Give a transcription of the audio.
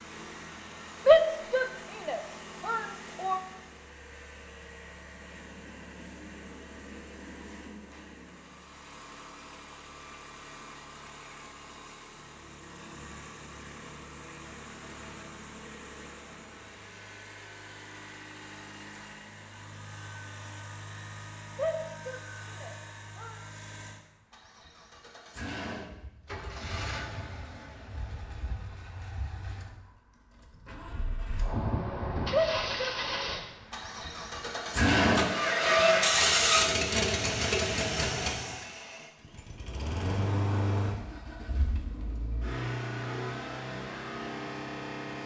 Mr. Penis, turn toward...